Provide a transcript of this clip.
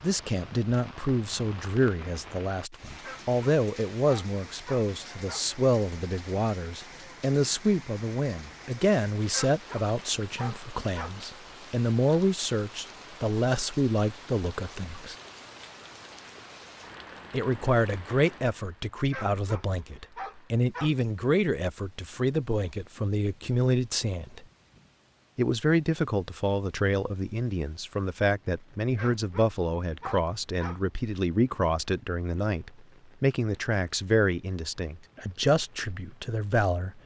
This camp did not prove so dreary as the last one, although it was more exposed to the swell of the big waters and the sweep of the wind. Again, we set about searching for clams, and the more we searched, the less we liked the look of things. It required a great effort to creep out of the blanket, and an even greater effort to free the blanket from the accumulated sand. It was very difficult to follow the trail of the Indians from the fact that many herds of buffalo had crossed and repeatedly recrossed it during the night, making the tracks very indistinct. A just tribute to their valor